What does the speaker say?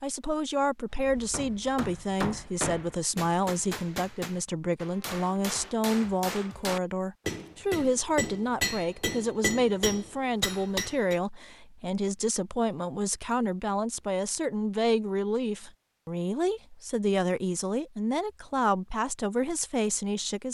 "I suppose you are prepared to see jumpy things," he said with a smile as he conducted Mr. Briggerland along a stone-vaulted corridor. True, his heart did not break, because it was made of infrangible material, and his disappointment was counterbalanced by a certain vague relief. "Really?" said the other easily, and then a cloud passed over his face and he shook his